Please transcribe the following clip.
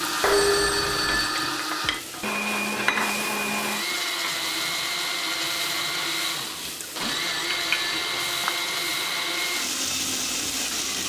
(no speech)